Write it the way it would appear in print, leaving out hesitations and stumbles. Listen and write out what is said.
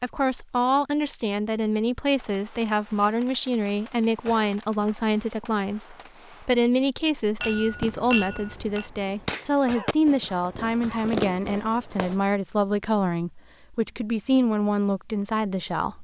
Of course, all understand that in many places they have modern machinery and make wine along scientific lines, but in many cases they use these old methods to this day. Stella had seen the shell time and time again and often admired its lovely coloring, which could be seen when one looked inside the shell.